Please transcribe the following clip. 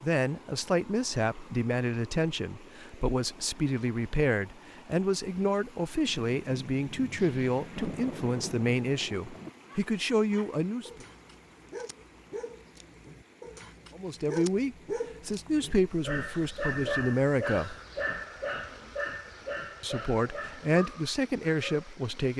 Then a slight mishap demanded attention, but was speedily repaired, and was ignored officially as being too trivial to influence the main issue. He could show you a newspaper almost every week since newspapers were first published in America. Support, and the second airship was taken